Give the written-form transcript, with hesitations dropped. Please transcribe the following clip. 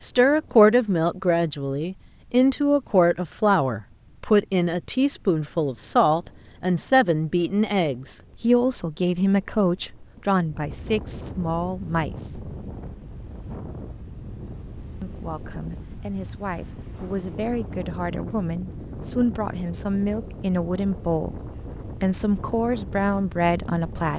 Stir a quart of milk gradually into a quart of flour. Put in a teaspoonful of salt and 7 beaten eggs. He also gave him a coach drawn by 6 small mice. Welcome, and his wife, who was a very good-hearted woman, soon brought him some milk in a wooden bowl, and some coarse brown bread on a platter.